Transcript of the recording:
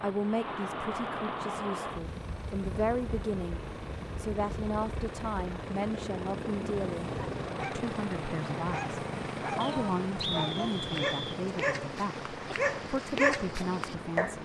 I will make these pretty creatures useful from the very beginning, so that in after time men shall love them dearly. 200 pairs of eyes, all belonging to my woman to me that David is the fact, for it could not be pronounced a fancy.